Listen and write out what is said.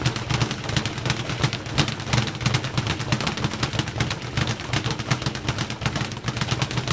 (no speech)